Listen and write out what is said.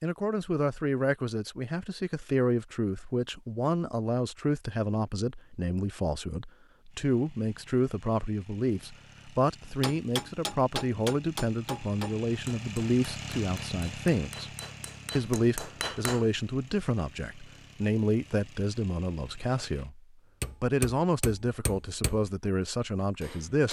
In accordance with our three requisites, we have to seek a theory of truth, which 1. Allows truth to have an opposite, namely falsehood, 2. Makes truth a property of beliefs, but 3. Makes it a property wholly dependent upon the relation of the beliefs to outside things. His belief is a relation to a different object, namely that Desdemona loves Cassio. But it is almost as difficult to suppose that there is such an object as this